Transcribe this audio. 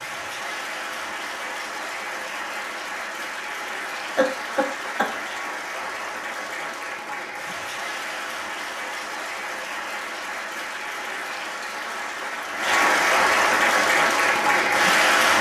(no speech)